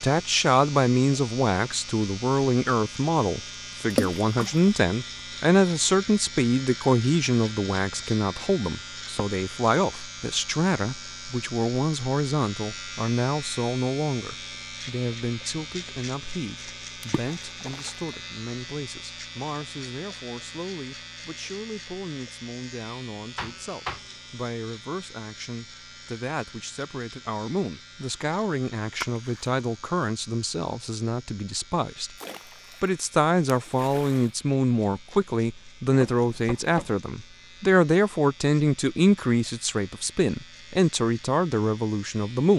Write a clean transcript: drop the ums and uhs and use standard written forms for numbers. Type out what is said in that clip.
Attach shot by means of wax to the whirling earth model, figure 110, and at a certain speed the cohesion of the wax cannot hold them, so they fly off. The strata, which were once horizontal, are now so no longer. They have been tilted and upheaved, bent and distorted in many places. Mars is therefore slowly but surely pulling its moon down onto itself, by a reverse action to that which separated our moon. The scouring action of the tidal currents themselves is not to be despised, but its tides are following its moon more quickly than it rotates after them. They are therefore tending to increase its rate of spin, and to retard the revolution of the moon.